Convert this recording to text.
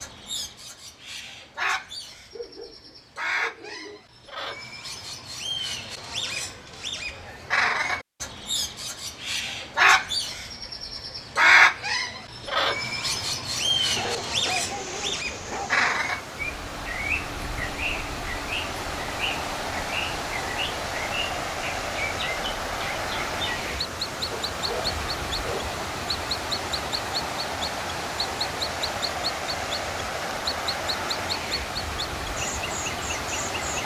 (no speech)